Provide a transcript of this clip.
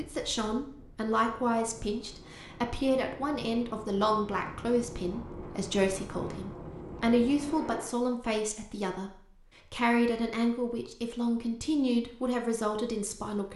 Bits that shone, and likewise pinched, appeared at one end of the long black clothespin, as Josie called him, and a youthful but solemn face at the other, carried at an angle which, if long continued, would have resulted in spinal